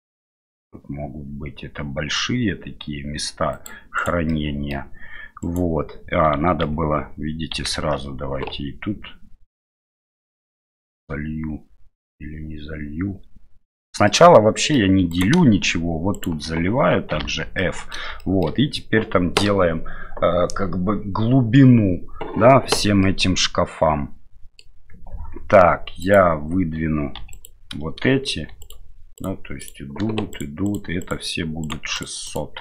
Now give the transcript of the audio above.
могут быть. Это большие такие места хранения. Вот. Надо было, видите, сразу давайте и тут залью или не залью. Сначала вообще я не делю ничего. Вот тут заливаю также F. Вот. И теперь там делаем как бы глубину, да, всем этим шкафам. Так, я выдвину вот эти. Ну, то есть идут, и это все будут 600.